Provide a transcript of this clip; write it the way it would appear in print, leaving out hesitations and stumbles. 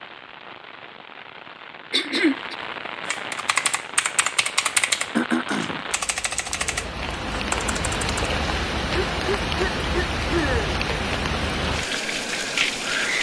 (no speech)